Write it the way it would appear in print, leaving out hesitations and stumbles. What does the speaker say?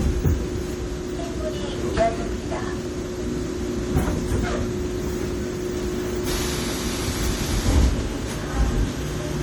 (no speech)